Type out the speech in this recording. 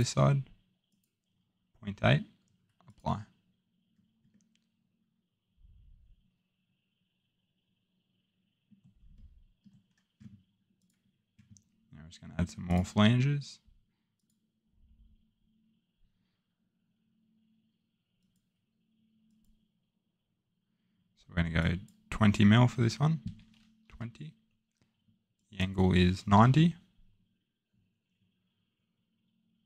this side, 0.8, apply. Now we're just going to add some more flanges. So we're going to go 20 mil for this one, 20. The angle is 90.